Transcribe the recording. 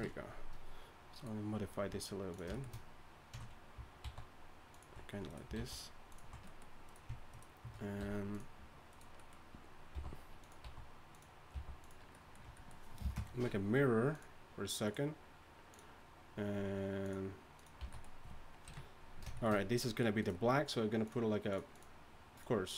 There we go. So I'll modify this a little bit. Kind of like this. And make a mirror for a second. And all right, this is gonna be the black, so I'm gonna put like a, of course,